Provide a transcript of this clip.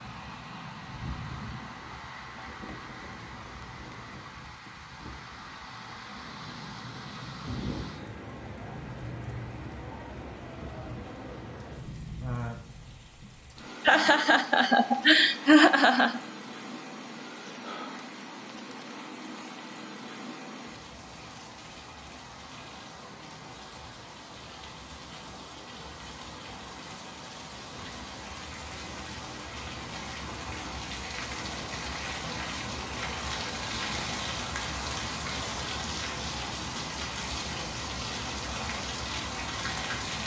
(no speech)